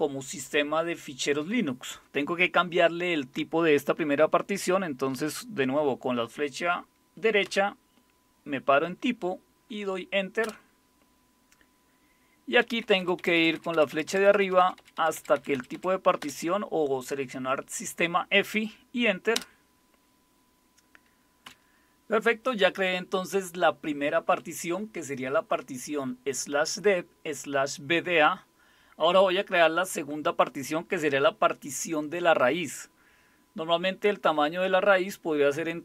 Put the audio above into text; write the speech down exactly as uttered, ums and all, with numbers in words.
como sistema de ficheros Linux. Tengo que cambiarle el tipo de esta primera partición, entonces de nuevo con la flecha derecha me paro en tipo y doy enter. Y aquí tengo que ir con la flecha de arriba hasta que el tipo de partición o seleccionar sistema F I y enter. Perfecto, ya creé entonces la primera partición, que sería la partición slash dev slash bda. Ahora voy a crear la segunda partición, que sería la partición de la raíz. Normalmente el tamaño de la raíz podría ser en